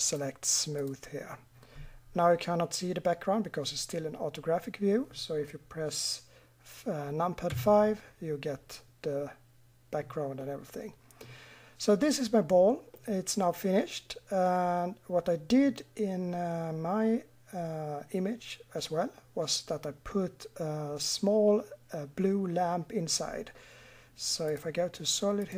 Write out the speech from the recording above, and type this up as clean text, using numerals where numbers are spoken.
select smooth here. Now you cannot see the background because it's still an orthographic view, so if you press numpad 5 you get the background and everything. So this is my ball. It's now finished, and what I did in my image as well was that I put a small blue lamp inside. So if I go to solid here,